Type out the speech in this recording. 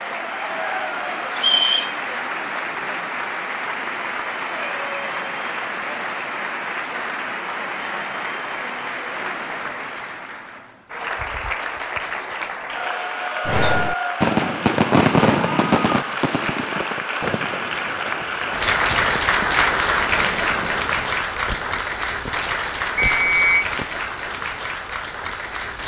(no speech)